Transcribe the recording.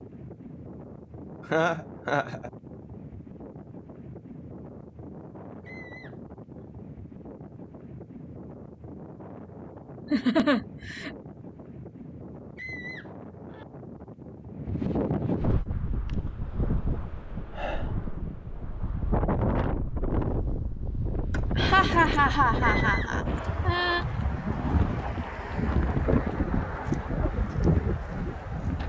(no speech)